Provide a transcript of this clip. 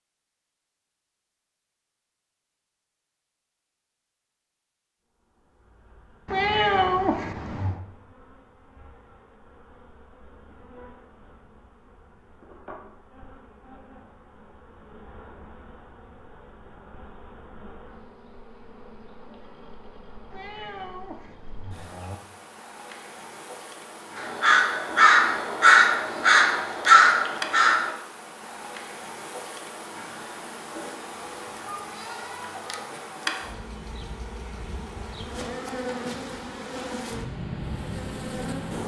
(no speech)